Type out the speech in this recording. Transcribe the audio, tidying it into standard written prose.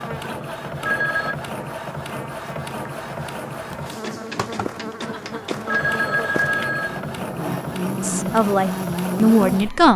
of life. Nawardnit ka.